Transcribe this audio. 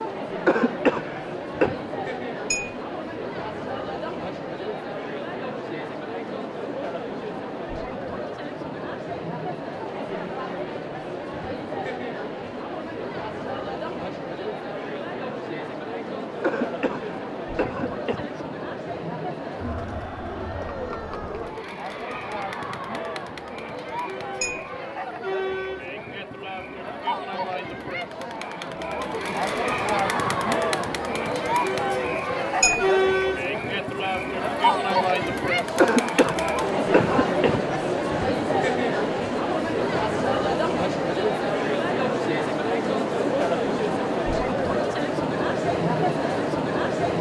(no speech)